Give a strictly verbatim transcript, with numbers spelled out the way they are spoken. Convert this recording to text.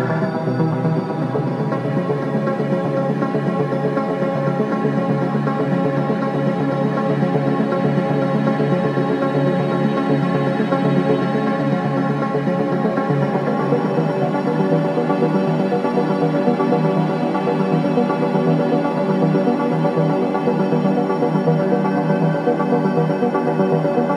(no speech)